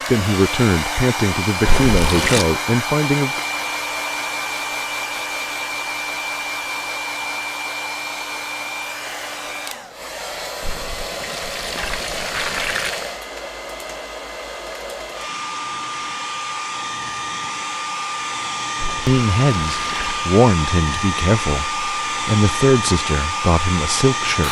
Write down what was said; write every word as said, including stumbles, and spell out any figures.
Then he returned panting to the Vicuna Hotel and finding a heads warned him to be careful, and the third sister got him a silk shirt